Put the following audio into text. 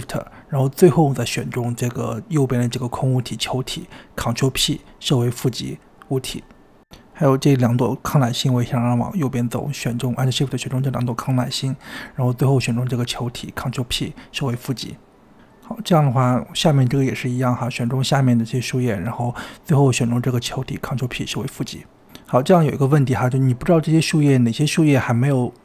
然后最后再选中这个右边的这个空物体球体 Ctrl P 设为负极物体。还有这2朵康乃馨，我也想让往右边走，选中按 Shift 选中这2朵康乃馨，然后最后选中这个球体 Ctrl P 设为负极。好，这样的话，下面这个也是一样哈，选中下面的这些树叶，然后最后选中这个球体 Ctrl P 设为负极。好，这样有一个问题哈，就你不知道这些树叶哪些树叶还没有